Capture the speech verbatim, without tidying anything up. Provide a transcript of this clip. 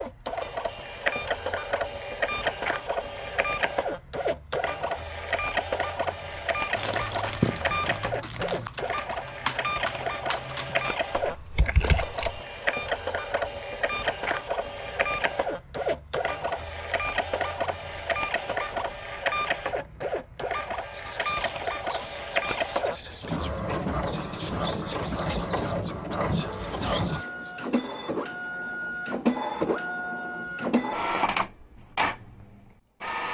(no speech)